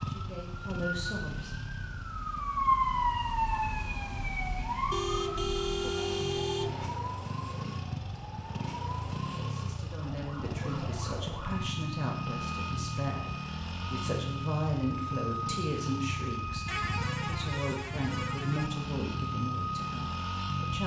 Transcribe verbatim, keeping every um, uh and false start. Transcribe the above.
She gave hollow sobs. She insisted on knowing the truth with such a passionate outburst of despair, with such a violent flow of tears and shrieks, that her old friend would not avoid giving way to her.